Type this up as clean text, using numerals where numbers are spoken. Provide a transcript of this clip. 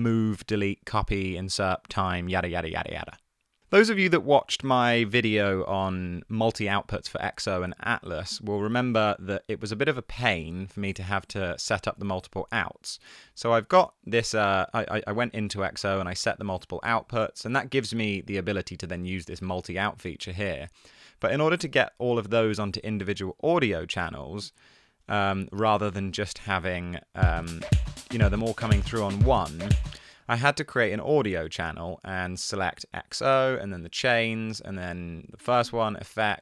move, delete, copy, insert, time, yada, yada, yada, yada. Those of you that watched my video on multi-outputs for EXO and Atlas will remember that it was a bit of a pain for me to have to set up the multiple outs. So I've got this, I went into EXO and I set the multiple outputs, and that gives me the ability to then use this multi-out feature here. But in order to get all of those onto individual audio channels, rather than just having you know, them all coming through on one, I had to create an audio channel and select EXO and then the chains and then the first one, effect,